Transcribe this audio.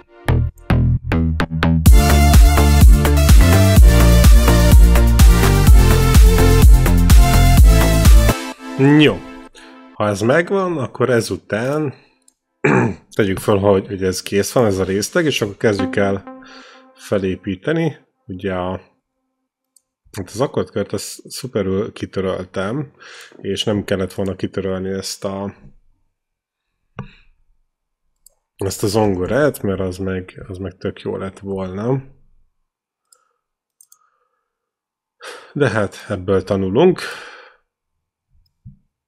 Jó. Ha ez megvan, akkor ezután tegyük fel, hogy ez kész van, ez a részleg, és akkor kezdjük el felépíteni. Ugye az akkordkört azt szuperül kitöröltem, és nem kellett volna kitörölni ezt a zongorát, mert az meg tök jó lett volna. De hát ebből tanulunk.